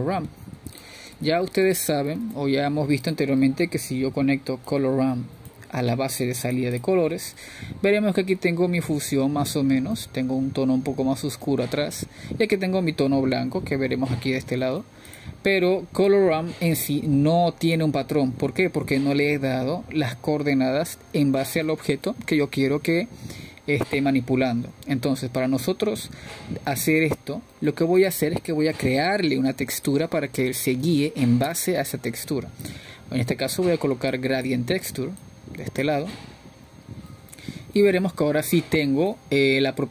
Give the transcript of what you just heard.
RAM. Ya ustedes saben, o ya hemos visto anteriormente, que si yo conecto Color RAM a la base de salida de colores, veremos que aquí tengo mi fusión más o menos, tengo un tono un poco más oscuro atrás, y aquí tengo mi tono blanco que veremos aquí de este lado. Pero Color RAM en sí no tiene un patrón. ¿Por qué? Porque no le he dado las coordenadas en base al objeto que yo quiero que esté manipulando. Entonces, para nosotros hacer esto, lo que voy a hacer es que voy a crearle una textura para que él se guíe en base a esa textura. En este caso voy a colocar Gradient Texture de este lado, y veremos que ahora sí tengo la propiedad